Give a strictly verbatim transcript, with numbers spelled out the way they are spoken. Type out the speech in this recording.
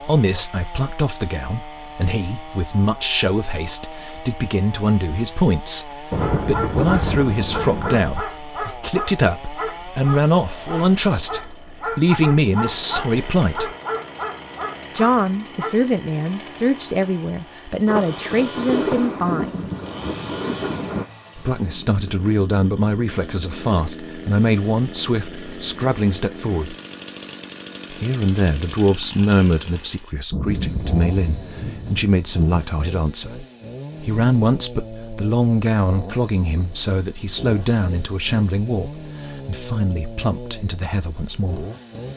On this I plucked off the gown, and he, with much show of haste, did begin to undo his points. But when I threw his frock down, he clipped it up and ran off all untrussed, leaving me in this sorry plight. John, the servant man, searched everywhere, but not a trace of him could he find. Blackness started to reel down, but my reflexes are fast, and I made one swift, scrabbling step forward. Here and there the dwarfs murmured an obsequious greeting to Mei Lin, and she made some light-hearted answer. He ran once, but the long gown clogging him so that he slowed down into a shambling walk, and finally plumped into the heather once more.